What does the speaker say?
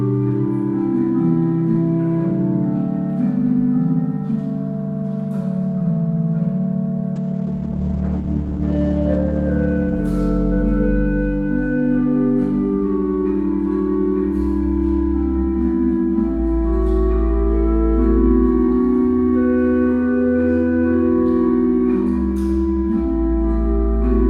(no speech)